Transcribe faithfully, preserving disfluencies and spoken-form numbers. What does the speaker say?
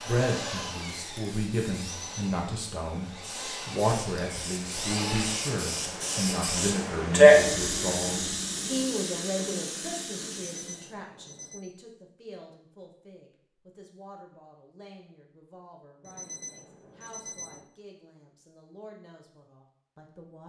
Bread at least will be given, and not a stone. Water at least will be pure, and not vinegar mixed with gall. He was arranging his Christmas tree of contraptions when he took the field in full fig, with his water bottle, lanyard, revolver, riding case, housewife, gig lamps, and the Lord knows what all, like the water.